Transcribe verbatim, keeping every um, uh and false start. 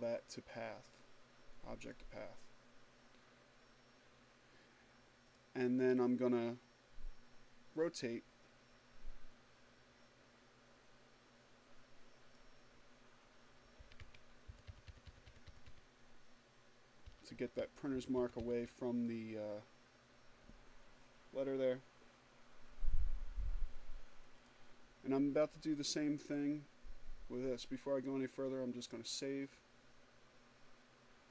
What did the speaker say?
that to path, object to path. And then I'm going to rotate to get that printer's mark away from the uh, letter there. And I'm about to do the same thing with this. Before I go any further, I'm just going to save.